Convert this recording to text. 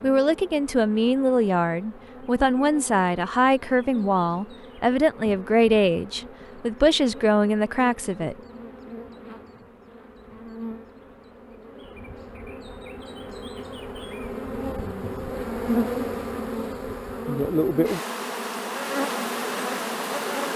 We were looking into a mean little yard, with on one side a high curving wall, evidently of great age, with bushes growing in the cracks of it. Got a little bit